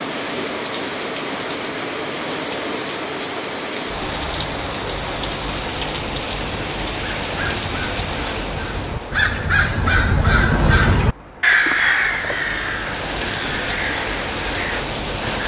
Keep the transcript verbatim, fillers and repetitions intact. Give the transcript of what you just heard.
(no speech)